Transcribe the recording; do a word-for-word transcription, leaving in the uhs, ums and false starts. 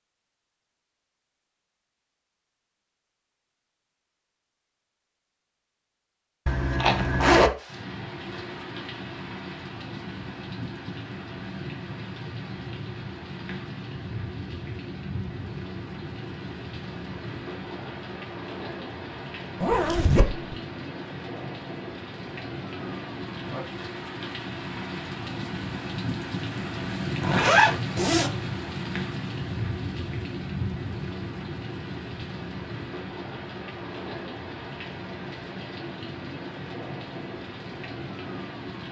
(no speech)